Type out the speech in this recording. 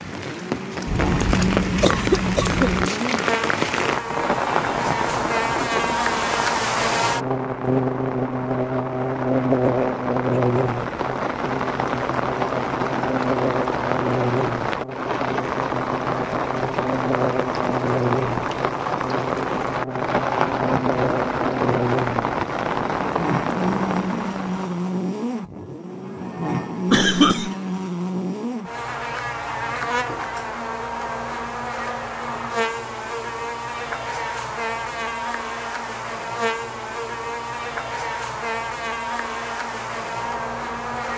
(no speech)